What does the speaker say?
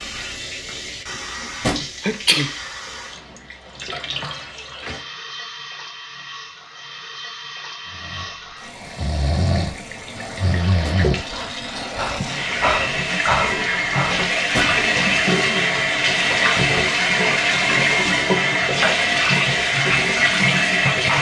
(no speech)